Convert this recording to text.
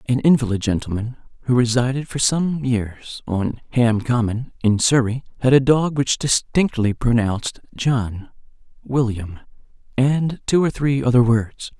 an invalid gentleman who resided for some years on Ham Common in Surrey had a dog which distinctly pronounced John, William, and 2 or 3 other words.